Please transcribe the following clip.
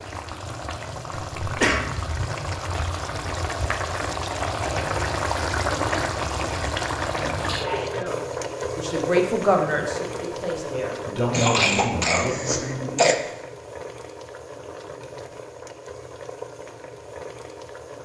Which the grateful governor is simply placed there. I don't know anything about it.